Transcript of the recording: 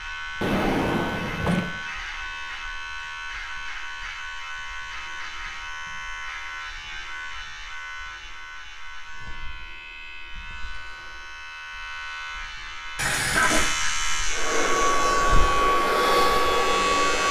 (no speech)